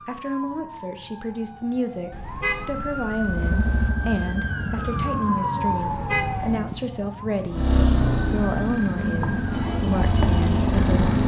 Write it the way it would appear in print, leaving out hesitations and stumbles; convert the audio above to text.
After a moment's search, she produced the music, picked up her violin, and, after tightening a string, announced herself ready. "Girl Eleanor is," remarked Anne as they walked